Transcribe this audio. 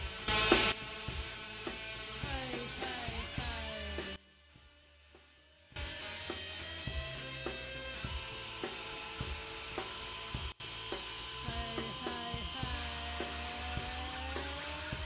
(no speech)